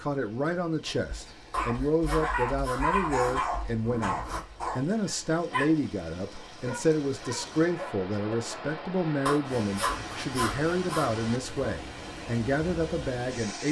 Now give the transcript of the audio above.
caught it right on the chest, and rose up without another word and went out. And then a stout lady got up and said it was disgraceful that a respectable married woman should be harried about in this way, and gathered up a bag and